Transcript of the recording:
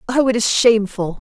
Oh, it is shameful.